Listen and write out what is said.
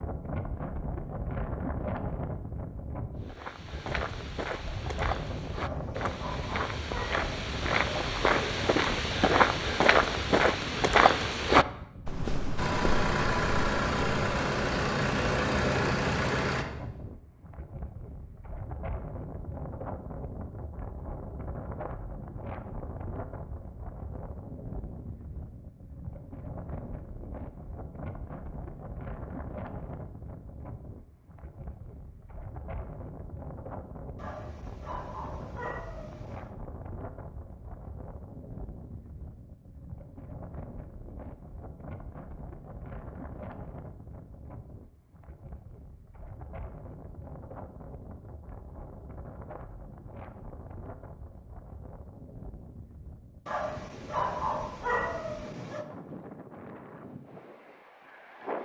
(no speech)